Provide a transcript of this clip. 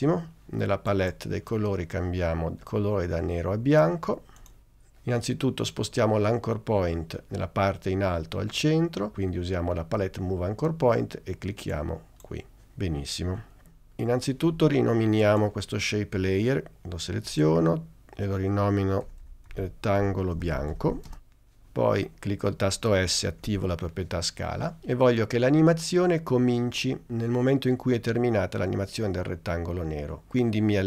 Nella palette dei colori cambiamo colore da nero a bianco. Innanzitutto spostiamo l'anchor point nella parte in alto al centro, quindi usiamo la palette Move Anchor Point e clicchiamo qui. Benissimo. Innanzitutto rinominiamo questo shape layer, lo seleziono e lo rinomino rettangolo bianco. Poi clicco il tasto S, attivo la proprietà scala e voglio che l'animazione cominci nel momento in cui è terminata l'animazione del rettangolo nero. Quindi mi